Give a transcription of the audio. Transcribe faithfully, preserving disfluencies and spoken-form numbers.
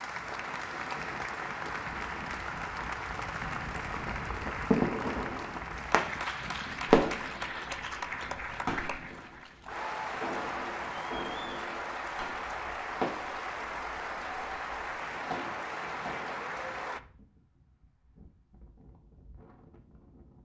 (no speech)